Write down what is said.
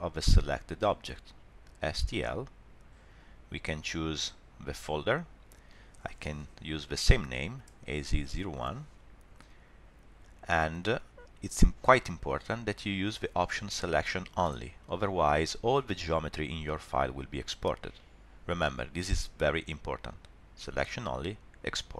of a selected object, STL. We can choose the folder. I can use the same name, AZ01, and it's quite important that you use the option selection only, otherwise all the geometry in your file will be exported. Remember, this is very important. Selection only, export.